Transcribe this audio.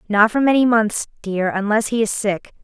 Not for many months, dear, unless he is sick.